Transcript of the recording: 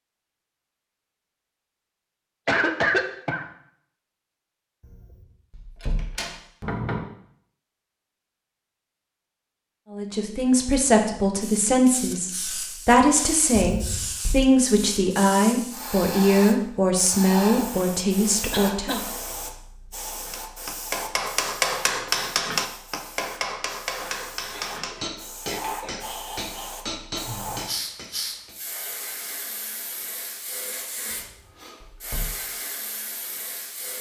Knowledge of things perceptible to the senses, that is to say, things which the eye, or ear, or smell, or taste, or touch.